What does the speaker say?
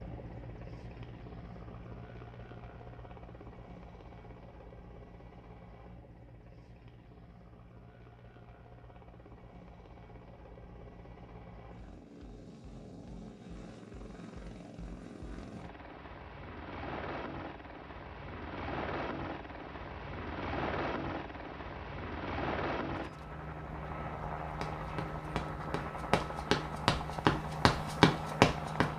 (no speech)